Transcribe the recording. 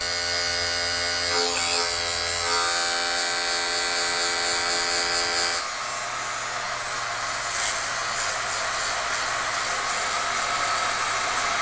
(no speech)